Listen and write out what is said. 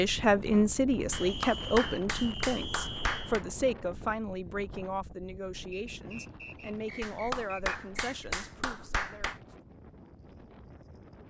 British have insidiously kept open 2 points, for the sake of finally breaking off the negotiations and making all their other concessions proofs of their